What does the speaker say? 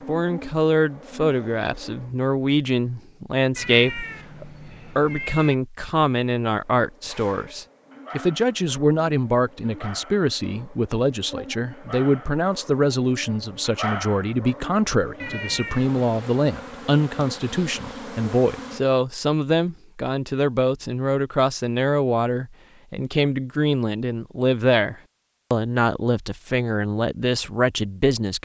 foreign-colored photographs of Norwegian landscape are becoming common in our art stores. If the judges were not embarked in a conspiracy with the legislature, they would pronounce the resolutions of such a majority to be contrary to the supreme law of the land, unconstitutional, and void. So some of them got into their boats and rowed across the narrow water and came to Greenland and lived there. And not lift a finger and let this wretched business